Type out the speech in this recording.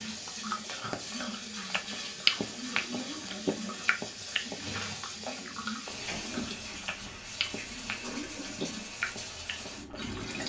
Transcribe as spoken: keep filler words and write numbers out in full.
(no speech)